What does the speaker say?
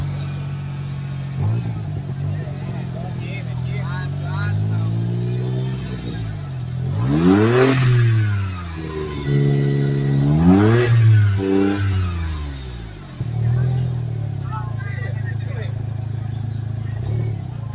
(no speech)